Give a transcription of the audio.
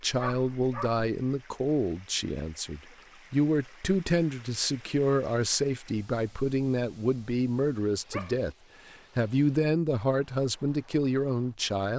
child will die in the cold," she answered. "You were too tender to secure our safety by putting that would-be murderess to death. Have you then the heart, husband, to kill your own child?"